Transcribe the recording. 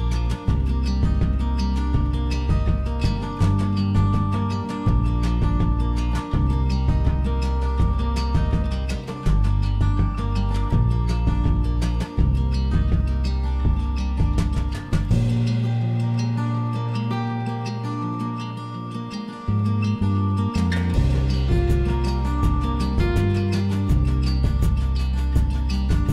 (no speech)